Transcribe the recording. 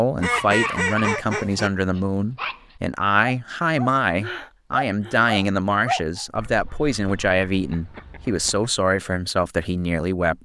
and fight and run in companies under the moon. And I am dying in the marshes of that poison which I have eaten." He was so sorry for himself that he nearly wept.